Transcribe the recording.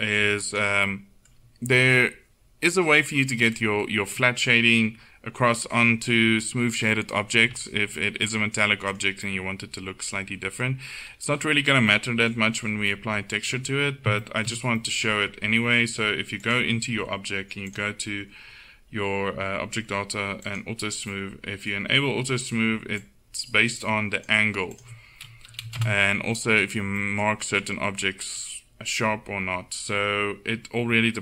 is there is a way for you to get your flat shading across onto smooth shaded objects if it is a metallic object and you want it to look slightly different. It's not really going to matter that much when we apply texture to it, but I just wanted to show it anyway. So if you go into your object and you go to your object data and auto smooth, if you enable auto smooth, it's based on the angle, and also if you mark certain objects sharp or not. So it already